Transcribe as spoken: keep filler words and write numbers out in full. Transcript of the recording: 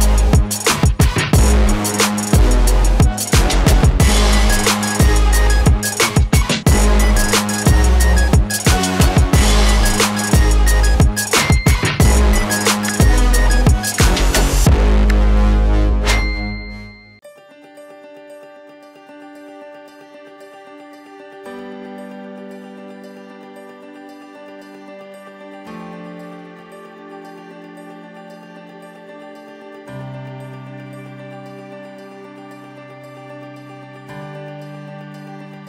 (no speech)